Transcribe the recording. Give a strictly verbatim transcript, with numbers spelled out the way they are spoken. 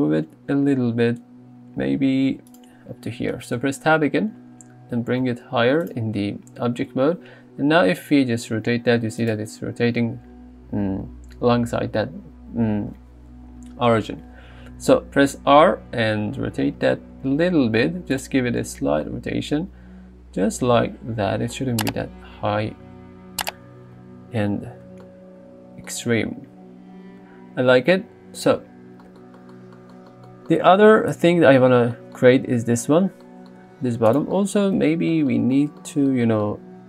Move it a little bit, maybe up to here. So press tab again and bring it higher in the object mode. And now if we just rotate that, you see that it's rotating mm, alongside that mm, origin. So press R and rotate that a little bit, just give it a slight rotation, just like that. It shouldn't be that high and extreme. I like it. So the other thing that I want to create is this one, this bottom. Also maybe we need to, you know,